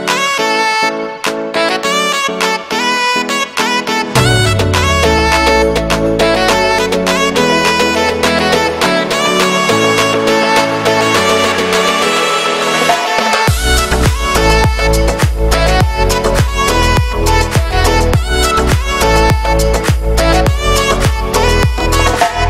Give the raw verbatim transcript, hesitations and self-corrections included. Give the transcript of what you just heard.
(no speech)